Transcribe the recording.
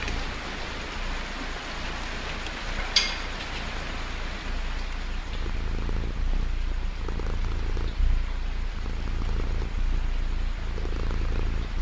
(no speech)